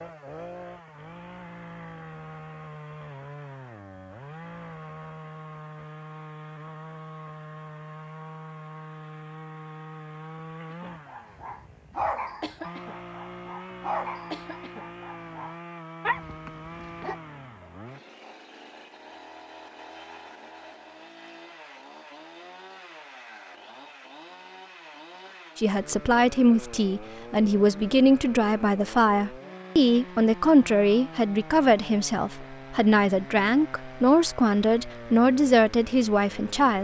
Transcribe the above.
She had supplied him with tea, and he was beginning to dry by the fire. He, on the contrary, had recovered himself, had neither drank, nor squandered, nor deserted his wife and child.